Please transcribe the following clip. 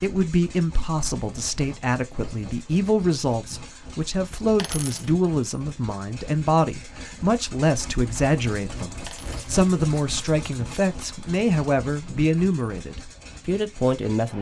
It would be impossible to state adequately the evil results which have flowed from this dualism of mind and body, much less to exaggerate them. Some of the more striking effects may, however, be enumerated. Field point in mathematics